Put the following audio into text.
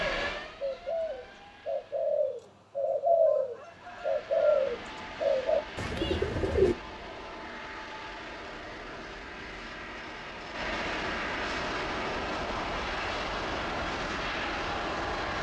(no speech)